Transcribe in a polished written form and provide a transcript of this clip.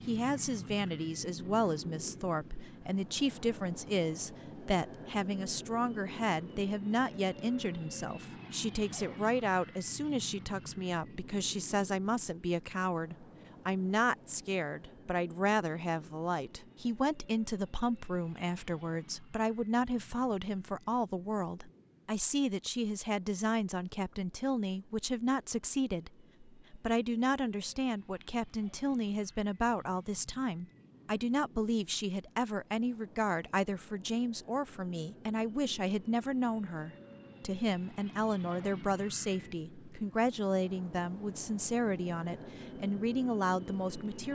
He has his vanities as well as Miss Thorpe, and the chief difference is that, having a stronger head, they have not yet injured himself. She takes it right out as soon as she tucks me up, because she says I mustn't be a coward. I'm not scared, but I'd rather have the light. He went into the pump room afterwards, but I would not have followed him for all the world. I see that she has had designs on Captain Tilney which have not succeeded, but I do not understand what Captain Tilney has been about all this time. I do not believe she had ever any regard either for James or for me, and I wish I had never known her. To him and Eleanor their brother's safety, congratulating them with sincerity on it, and reading aloud the most material